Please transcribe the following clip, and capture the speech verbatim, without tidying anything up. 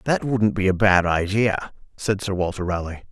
"That wouldn't be a bad idea," said Sir Walter Raleigh.